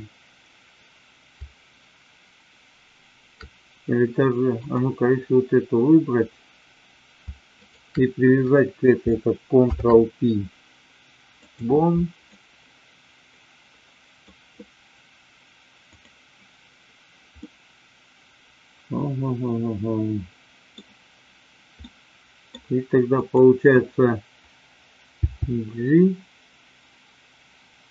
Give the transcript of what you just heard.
Или также, а ну-ка, если вот это выбрать и привязать к этой, это Ctrl-P, Bone. И тогда получается G